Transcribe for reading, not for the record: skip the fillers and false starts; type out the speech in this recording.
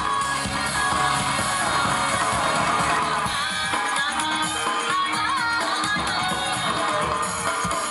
(no speech)